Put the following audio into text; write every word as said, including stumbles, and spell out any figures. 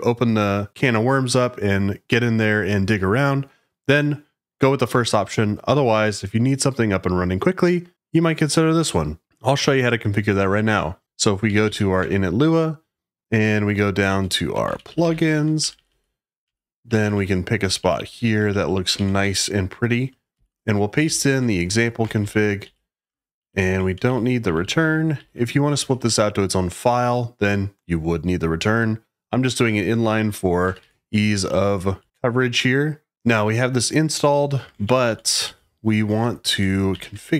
open the can of worms up and get in there and dig around, then go with the first option. Otherwise, if you need something up and running quickly, you might consider this one. I'll show you how to configure that right now. So if we go to our init Lua and we go down to our plugins, then we can pick a spot here that looks nice and pretty, and we'll paste in the example config, and we don't need the return. If you want to split this out to its own file, then you would need the return. I'm just doing it inline for ease of coverage here. Now we have this installed, but we want to configure